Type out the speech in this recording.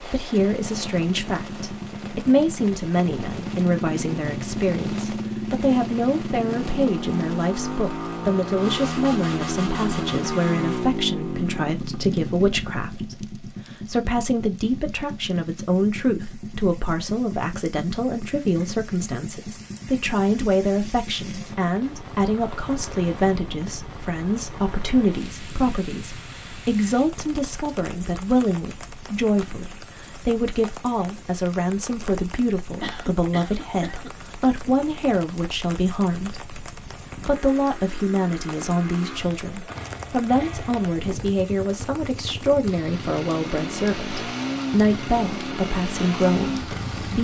But here is a strange fact. It may seem to many men, in revising their experience, that they have no fairer page in their life's book than the delicious memory of some passages wherein affection contrived to give a witchcraft, surpassing the deep attraction of its own truth, to a parcel of accidental and trivial circumstances. They try and weigh their affection, and, adding up costly advantages, friends, opportunities, properties, exult in discovering that willingly, joyfully, they would give all as a ransom for the beautiful, the beloved head, not one hair of which shall be harmed. But the lot of humanity is on these children. From thence onward his behaviour was somewhat extraordinary for a well-bred servant. Night bell, a passing groan.